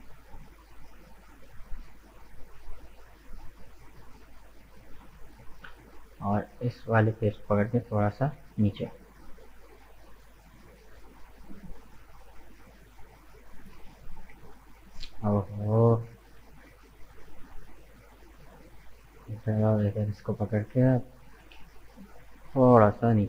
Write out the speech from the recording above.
और इस वाले पेज पकड़ के थोड़ा सा नीचे। ओहो, इसको पकड़ के थोड़ा सा नीचे।